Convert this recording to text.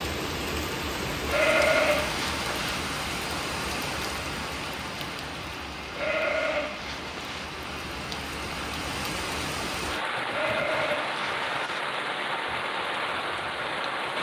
(no speech)